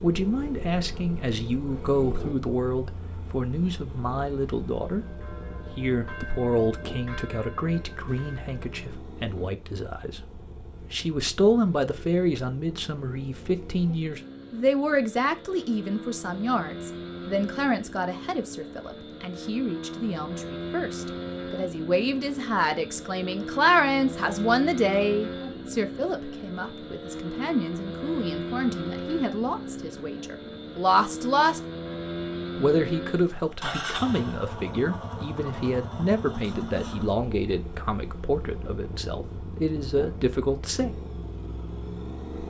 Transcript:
Would you mind asking as you go through the world for news of my little daughter?" Here the poor old king took out a great green handkerchief and wiped his eyes. "She was stolen by the fairies on Midsummer Eve 15 years..." They were exactly even for some yards. Then Clarence got ahead of Sir Philip, and he reached the elm tree first. But as he waved his hat, exclaiming, "Clarence has won the day," Sir Philip came up with his companions and coolly informed him that he had lost his wager. Lost! Whether he could have helped becoming a figure, even if he had never painted that elongated comic portrait of himself, it is difficult to say.